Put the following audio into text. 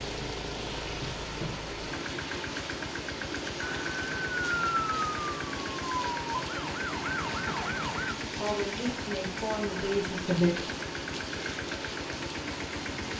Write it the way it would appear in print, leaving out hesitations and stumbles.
I will keep you informed basically.